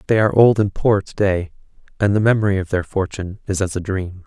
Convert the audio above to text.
They are old and poor today, and the memory of their fortune is as a dream.